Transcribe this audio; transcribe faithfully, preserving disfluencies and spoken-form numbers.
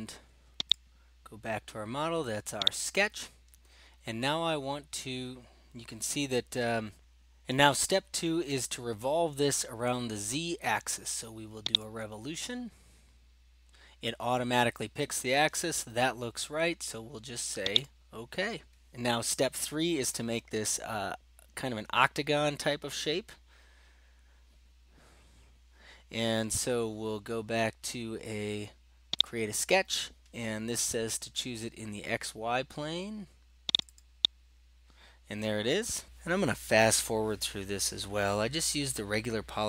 go back to our model. That's our sketch. And now I want to, you can see that, um, and now step two is to revolve this around the z-axis. So we will do a revolution. It automatically picks the axis. That looks right, so we'll just say OK. And now step three is to make this uh, kind of an octagon type of shape. And so we'll go back to a create a sketch, and this says to choose it in the X Y plane. And there it is. And I'm going to fast forward through this as well. I just used the regular poly